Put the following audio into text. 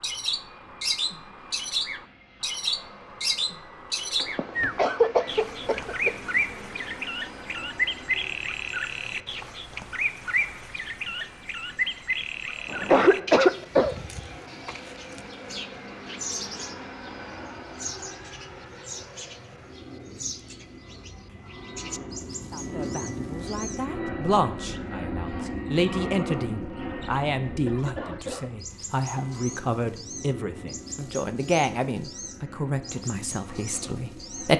Blanche, I announced. Lady Enterdean. I am delighted to say I have recovered everything. Joined the gang, I corrected myself hastily. That